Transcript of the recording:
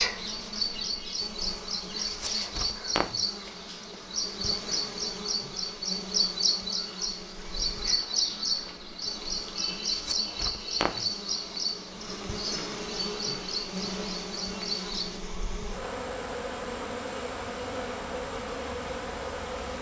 (no speech)